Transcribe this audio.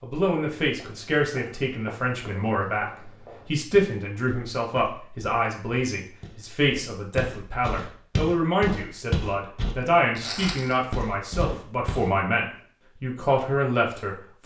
A blow in the face could scarcely have taken the Frenchman more aback. He stiffened and drew himself up, his eyes blazing, his face of a deathly pallor. "I will remind you," said Blood, "that I am speaking not for myself, but for my men. You caught her and left her,